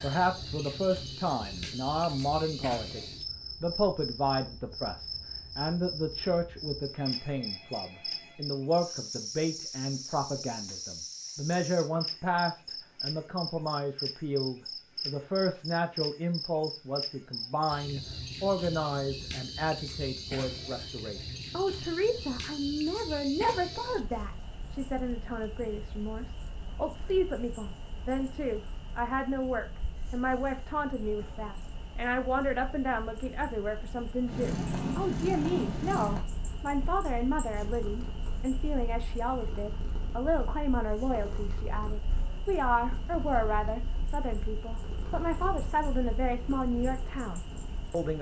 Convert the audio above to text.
Perhaps for the first time in our modern politics, the pulpit vied with the press, and the church with the campaign club, in the work of debate and propagandism. The measure once passed and the compromise repealed, the first natural impulse was to combine, organize, and agitate for its restoration. Oh, Teresa, I never thought of that, she said in a tone of greatest remorse. Oh, please let me go on. Then, too, I had no work, and my wife taunted me with that, and I wandered up and down looking everywhere for something to do. Oh, dear me, no. My father and mother are living, and feeling, as she always did, a little claim on our loyalty, she added. We are, or were rather, Southern people, but my father settled in a very small New York town. Holding